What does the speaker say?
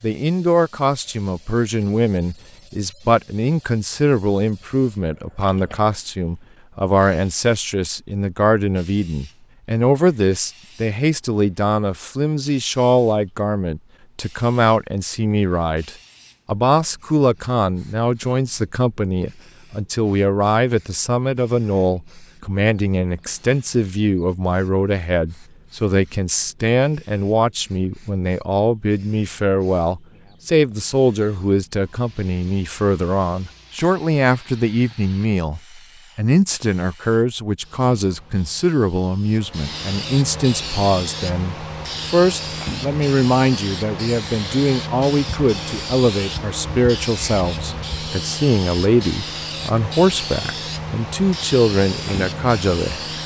The indoor costume of Persian women is but an inconsiderable improvement upon the costume of our ancestress in the Garden of Eden, and over this they hastily don a flimsy shawl-like garment to come out and see me ride. Abbas Kula Khan now joins the company until we arrive at the summit of a knoll commanding an extensive view of my road ahead, so they can stand and watch me when they all bid me farewell, save the soldier who is to accompany me further on. Shortly after the evening meal, an incident occurs which causes considerable amusement. An instant's pause, then. First, let me remind you that we have been doing all we could to elevate our spiritual selves. At seeing a lady on horseback and 2 children in a kajale,